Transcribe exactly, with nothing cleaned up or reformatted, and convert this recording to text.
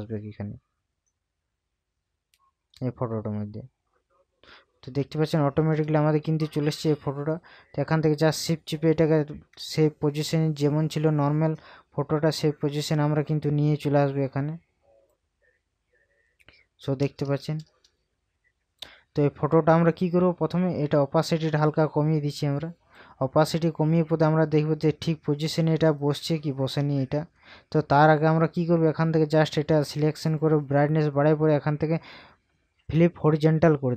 আসবে এখানে এই ফটোটার মধ্যে। তো দেখতে পাচ্ছেন অটোমেটিকলি আমাদের কিন্তু চলে এসছে এই ফটোটা। তো এখান থেকে জাস্ট শিফট চিপে এটাকে সেভ পজিশন যেমন ছিল নর্মাল ফটোটা সেভ পজিশন আমরা কিন্তু নিয়ে চলে আসবে এখানে। সো দেখতে পাচ্ছেন তো এই ফটোটা আমরা কি করব, প্রথমে এটা অপাসিটিটা হালকা কমিয়ে দিচ্ছি আমরা। অপাসিটি কমিয়ে পরে আমরা দেখব যে ঠিক পজিশনে এটা বসছে কি বসেনি এটা। তো তার আগে আমরা কি করব, এখান থেকে জাস্ট এটা সিলেকশন করে ব্রাইটনেস বাড়াই পরে এখান থেকে ফ্লিপ হরিজন্টাল করে